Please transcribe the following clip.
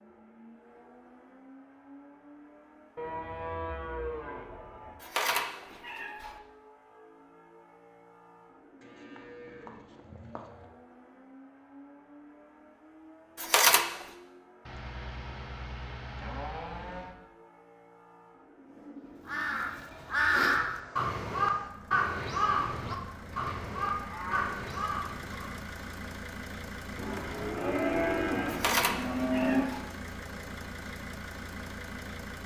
(no speech)